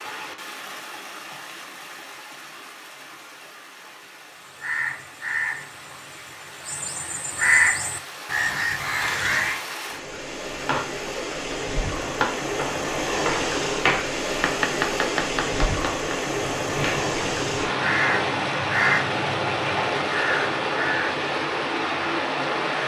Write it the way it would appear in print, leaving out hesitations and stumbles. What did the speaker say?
(no speech)